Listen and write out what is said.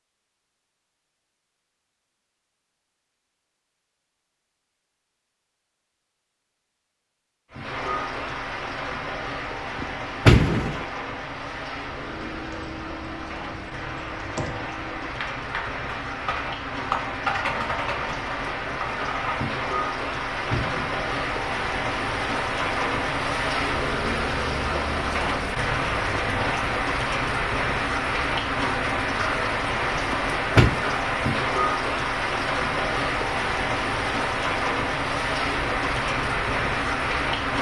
(no speech)